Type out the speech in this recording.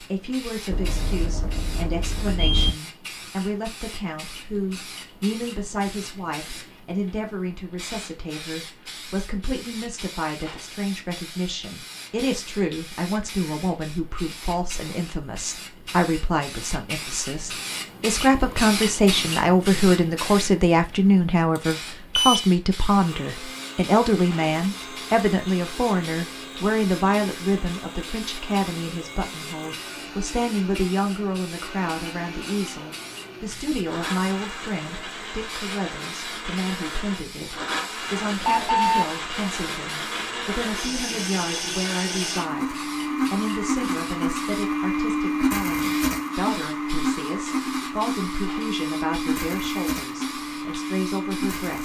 A few words of excuse and explanation, and we left the Count, who, kneeling beside his wife and endeavoring to resuscitate her, was completely mystified at the strange recognition. "It is true, I once knew a woman who proved false and infamous," I replied with some emphasis. The scrap of conversation I overheard in the course of the afternoon, however, caused me to ponder. An elderly man, evidently a foreigner, wearing the violet ribbon of the French Academy in his buttonhole, was standing with a young girl in the crowd around the easel, the studio of my old friend, Dick Carruthers, the man who tended it, is on Catherine Hill, Kensington, within a few hundred yards of where I reside, and in the center of an aesthetic artistic colony. Daughter of Perseus falls in profusion about her bare shoulders and strays over her breast.